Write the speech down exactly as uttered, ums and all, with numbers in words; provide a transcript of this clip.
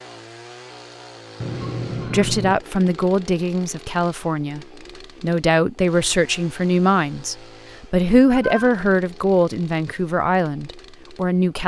Drifted up from the gold diggings of California. No doubt they were searching for new mines. But who had ever heard of gold in Vancouver Island, or in New Caledonia?